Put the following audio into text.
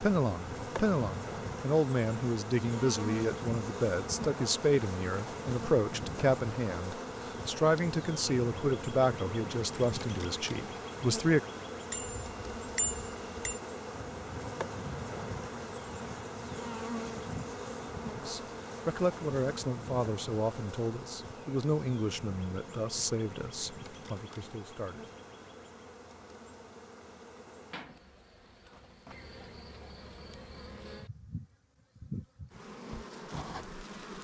Penelon, Penelon. An old man who was digging busily at one of the beds stuck his spade in the earth and approached, cap in hand, striving to conceal a quid of tobacco he had just thrust into his cheek. It was 3 o'clock. Recollect what our excellent father so often told us. It was no Englishman that thus saved us. Monte Cristo started.